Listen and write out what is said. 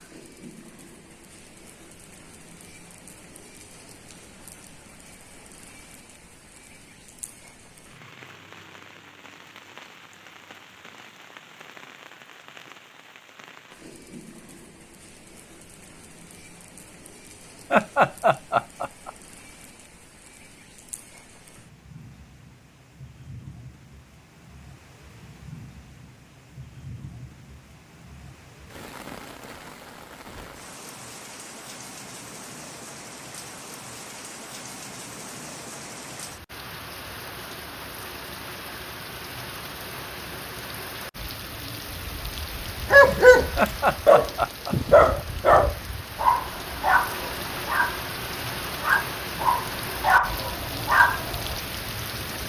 (no speech)